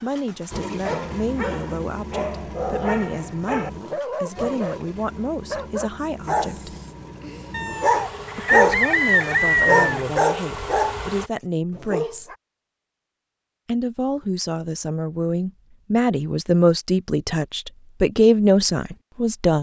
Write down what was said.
Money just as metal may be a low object, but money, as getting what we want most, is a high object. If there is one name above 11 that I hate, it is that name Brace. And of all who saw the summer wooing, Mattie was the most deeply touched, but gave no sign, was dumb.